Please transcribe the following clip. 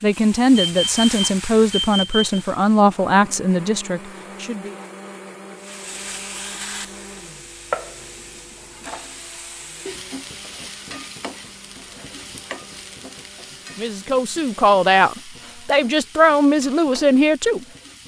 They contended that sentence imposed upon a person for unlawful acts in the district should be Mrs. Kosu called out. They've just thrown Mrs. Lewis in here, too.